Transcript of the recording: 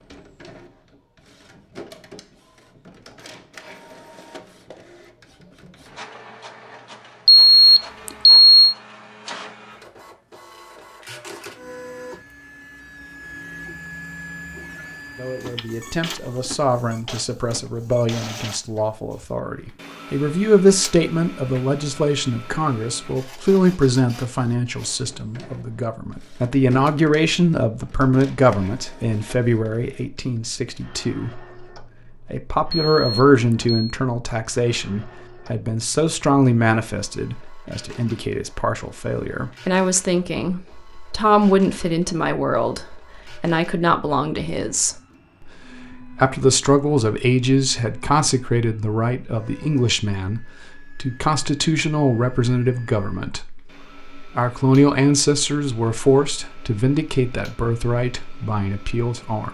Though it were the attempt of a sovereign to suppress a rebellion against lawful authority. A review of this statement of the legislation of Congress will clearly present the financial system of the government. At the inauguration of the permanent government in February 1862, a popular aversion to internal taxation had been so strongly manifested as to indicate its partial failure. And I was thinking, Tom wouldn't fit into my world, and I could not belong to his. After the struggles of ages had consecrated the right of the Englishman to constitutional representative government, our colonial ancestors were forced to vindicate that birthright by an appeal to arms.